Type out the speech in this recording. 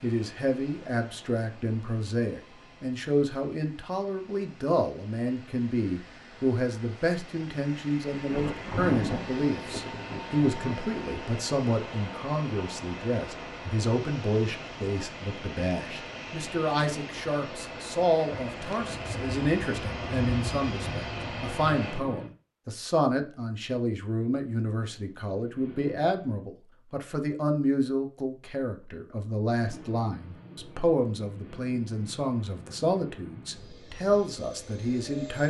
It is heavy, abstract, and prosaic, and shows how intolerably dull a man can be who has the best intentions and the most earnest beliefs. He was completely, but somewhat incongruously dressed, and his open, boyish face looked abashed. Mr. Isaac Sharp's Saul of Tarsus is an interesting, and in some respects, a fine poem. The sonnet on Shelley's room at University College would be admirable, but for the unmusical character of the last line. Poems of the Plains and Songs of the Solitudes tells us that he is entitled